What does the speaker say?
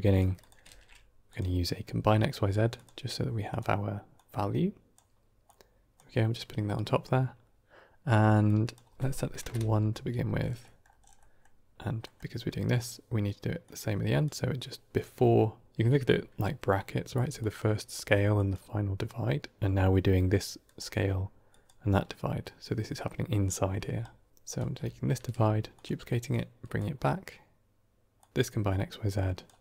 beginning, we're going to use a combine XYZ just so that we have our value. Okay, I'm just putting that on top there. And let's set this to 1 to begin with. And because we're doing this, we need to do it the same at the end. So it just before, you can look at it like brackets, right? So the first scale and the final divide. And now we're doing this scale and that divide. So this is happening inside here. So I'm taking this divide, duplicating it, bringing it back. This combine XYZ,